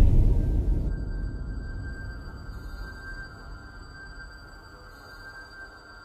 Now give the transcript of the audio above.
(no speech)